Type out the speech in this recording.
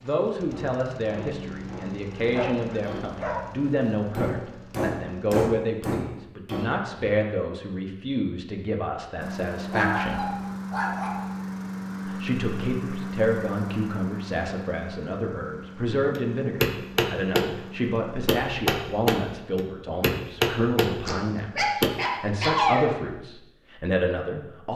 Those who tell us their history and the occasion of their coming, do them no hurt. Let them go where they please, but do not spare those who refuse to give us that satisfaction. She took capers, tarragon, cucumber, sassafras, and other herbs, preserved in vinegar. At enough, she bought pistachios, walnuts, filberts, almonds, kernels of pine apples, and such other fruits. And at another,